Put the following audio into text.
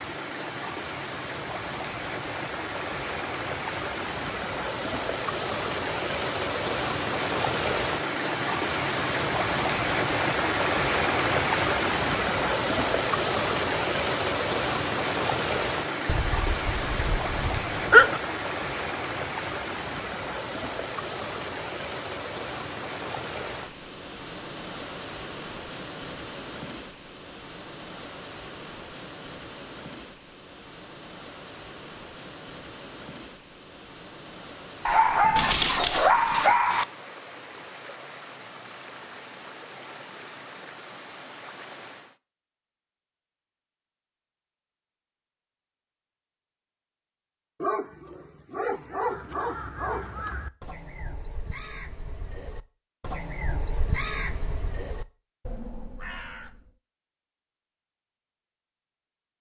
(no speech)